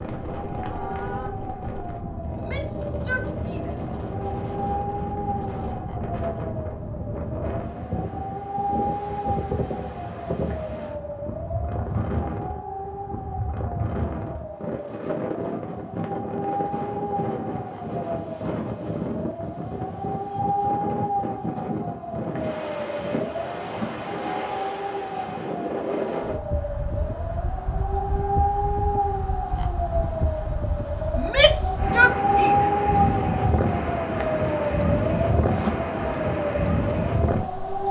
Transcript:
Mr. Venus.